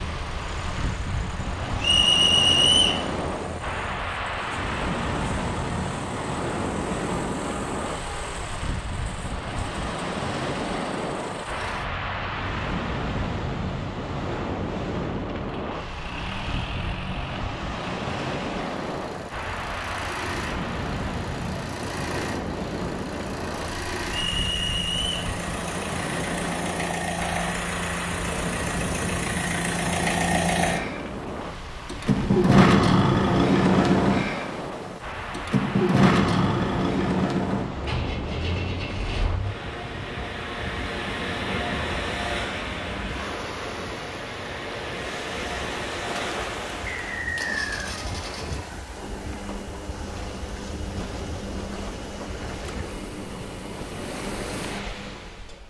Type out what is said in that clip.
(no speech)